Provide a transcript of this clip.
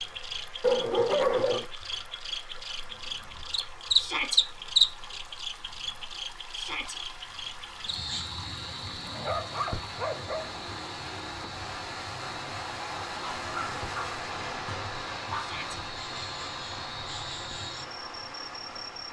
(no speech)